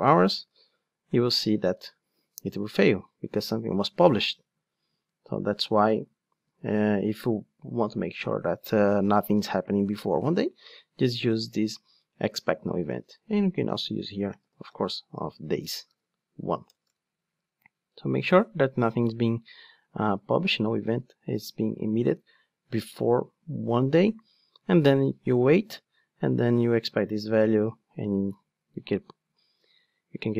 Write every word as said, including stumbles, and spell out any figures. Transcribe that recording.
hours, you will see that it will fail because something was published. So that's why uh, if you want to make sure that uh, nothing's happening before one day, just use this expect no event. And you can also use here, of course, of days one. So make sure that nothing's being uh, published, no event is being emitted before one day, and then you wait, and then you expect this value, and you can you can get